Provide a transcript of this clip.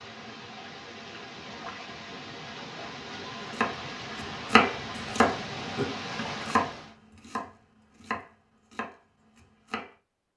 (no speech)